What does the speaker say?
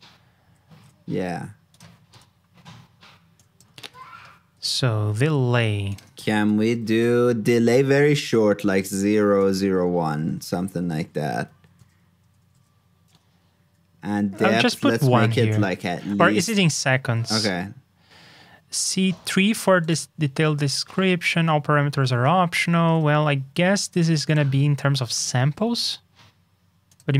Yeah. So delay. Can we do delay very short, like 001, something like that? And depth, just put let's make it here. Like at least... Or is it in seconds? Okay. C3 for this detailed description. All parameters are optional. Well, I guess this is going to be in terms of samples. But